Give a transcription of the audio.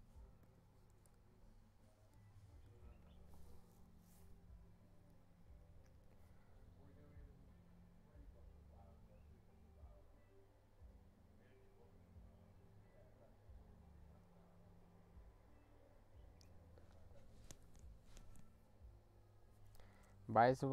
22